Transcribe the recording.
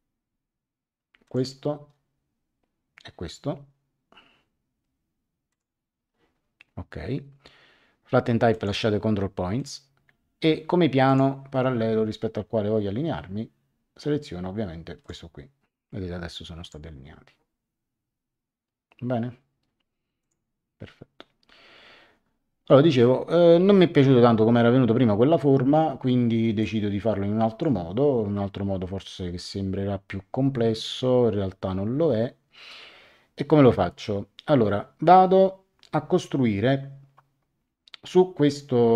questo e questo. Ok, flatten type lasciate control points e come piano parallelo rispetto al quale voglio allinearmi seleziono ovviamente questo qui. Vedete, adesso sono stati allineati. Bene, perfetto. Allora, dicevo, non mi è piaciuto tanto come era venuto prima quella forma, quindi decido di farlo in un altro modo forse che sembrerà più complesso, in realtà non lo è. E come lo faccio? Allora, vado a costruire su questo